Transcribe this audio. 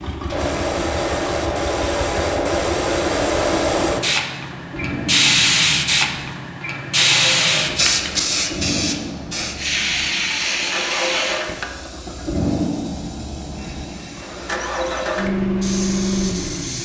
(no speech)